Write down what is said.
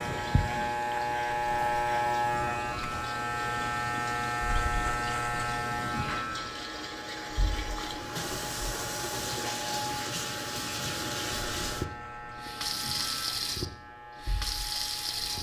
(no speech)